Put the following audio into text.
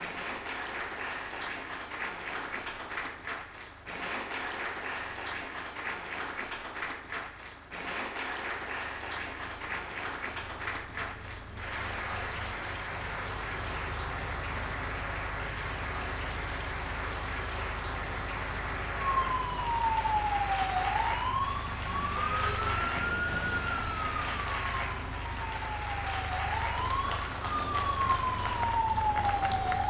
(no speech)